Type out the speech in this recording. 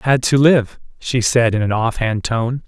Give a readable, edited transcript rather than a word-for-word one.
Had to live, she said in an offhand tone.